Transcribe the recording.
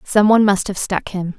Someone must have stuck him.